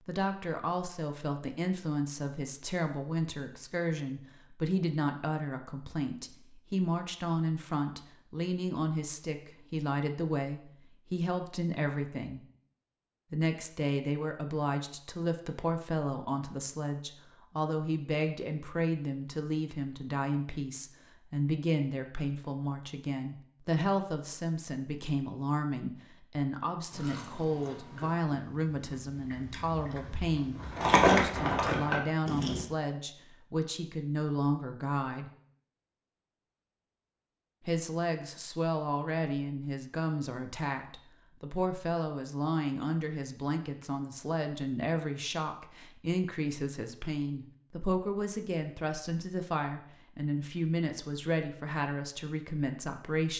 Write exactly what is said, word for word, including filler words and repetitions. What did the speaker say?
The doctor also felt the influence of his terrible winter excursion, but he did not utter a complaint. He marched on in front. Leaning on his stick, he lighted the way. He helped in everything. The next day they were obliged to lift the poor fellow on to the sledge, although he begged and prayed them to leave him to die in peace, and begin their painful march again. The health of Simpson became alarming. An obstinate cold, violent rheumatism, and intolerable pain forced him to lie down on the sledge, which he could no longer guide. His legs swell already, and his gums are attacked. The poor fellow is lying under his blankets on the sledge, and every shock increases his pain. The poker was again thrust into the fire, and in a few minutes was ready for Hatteras to recommence operation.